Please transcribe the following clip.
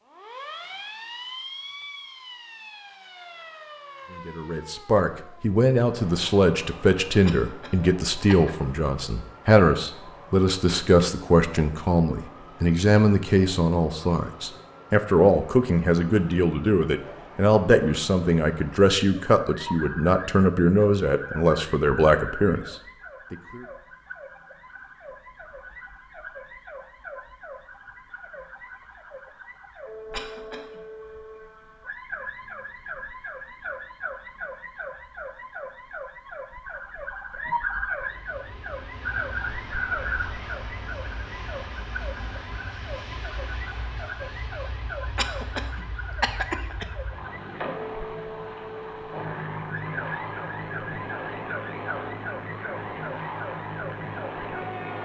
Get a red spark. He went out to the sledge to fetch tinder and get the steel from Johnson. Hatteras, let us discuss the question calmly and examine the case on all sides. After all, cooking has a good deal to do with it, and I'll bet you something I could dress you cutlets you would not turn up your nose at unless for their black appearance.